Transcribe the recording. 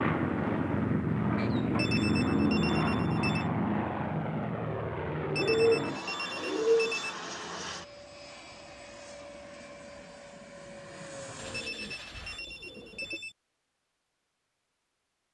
(no speech)